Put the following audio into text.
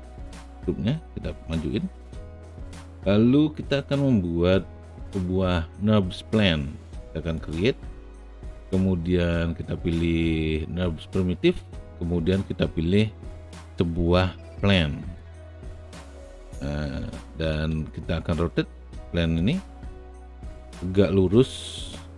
grupnya kita majuin. Lalu kita akan membuat sebuah NURBS plan. Kita akan create, kemudian kita pilih NURBS primitive, kemudian kita pilih sebuah plan. Dan kita akan rotate plan ini tegak lurus